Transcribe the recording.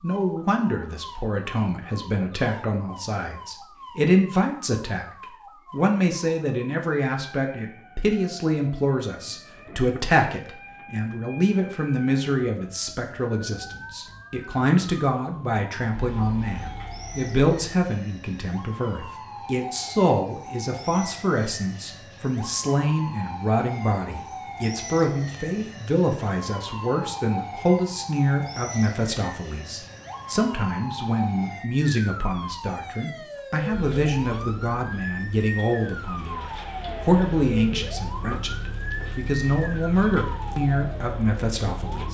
No wonder this poor atome has been attacked on all sides. It invites attack. One may say that in every aspect it piteously implores us to attack it and relieve it from the misery of its spectral existence. It climbs to God by trampling on man. It builds heaven in contempt of earth. Its soul is a phosphorescence from the slain and rotting body. Its fervent faith vilifies us worse than the coldest sneer of Mephistopheles. Sometimes, when musing upon this doctrine, I have a vision of the God-man getting old upon the earth, horribly anxious and wretched, because no one will murder him. Sneer of Mephistopheles.